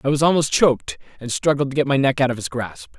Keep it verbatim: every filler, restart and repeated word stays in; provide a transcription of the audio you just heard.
I was almost choked and struggled to get my neck out of his grasp.